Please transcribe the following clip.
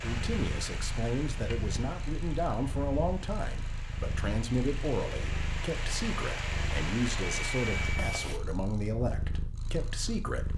Rutinius explains that it was not written down for a long time, but transmitted orally, kept secret, and used as a sort of password among the elect. Kept secret